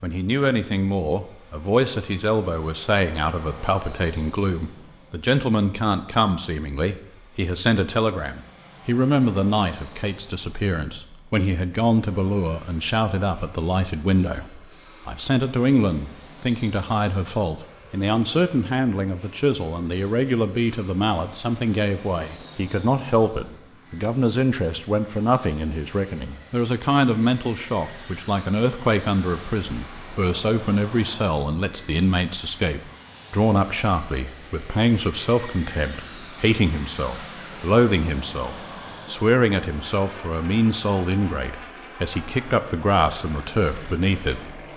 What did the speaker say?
When he knew anything more, a voice at his elbow was saying out of a palpitating gloom, "The gentleman can't come, seemingly. He has sent a telegram." He remembered the night of Kate's disappearance, when he had gone to Ballure and shouted up at the lighted window, "I've sent it to England," thinking to hide her fault. In the uncertain handling of the chisel and the irregular beat of the mallet something gave way. He could not help it. The Governor's interest went for nothing in his reckoning. There was a kind of mental shock which, like an earthquake under a prison, bursts open every cell and lets the inmates escape. Drawn up sharply, with pangs of self-contempt, hating himself, loathing himself, swearing at himself for a mean-souled ingrate, as he kicked up the grass and the turf beneath it,